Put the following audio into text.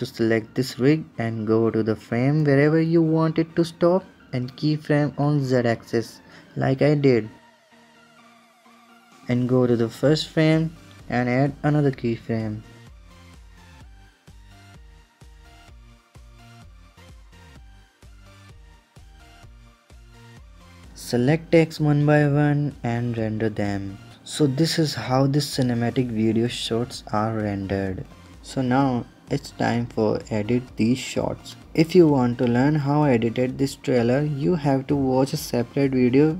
to select this rig and go to the frame wherever you want it to stop and keyframe on Z-axis like I did, and go to the first frame and add another keyframe. Select text one by one and render them. So this is how this cinematic video shots are rendered. So now it's time for edit these shots. If you want to learn how I edited this trailer, you have to watch a separate video